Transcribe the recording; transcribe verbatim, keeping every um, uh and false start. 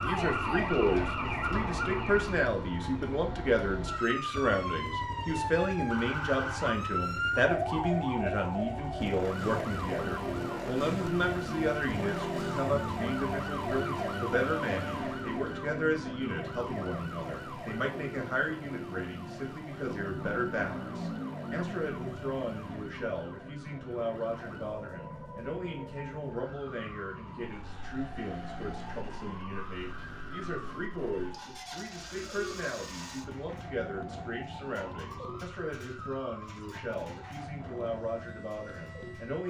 These are three boys with three distinct personalities who've been lumped together in strange surroundings. He was failing in the main job assigned to him, that of keeping the unit on an even keel and working together. While none of the members of the other units would come up to be individual working for better Mandy, they worked together as a unit, helping one another. They might make a higher unit rating simply because they were better balanced. Astro had withdrawn into a shell, refusing to allow Roger to bother him, and only an occasional rumble of anger indicated his true feelings towards the troublesome unit mate. These are three boys with three distinct personalities who've been lumped together in strange surroundings. Astro had withdrawn into a shell, refusing to allow Roger to bother him, and only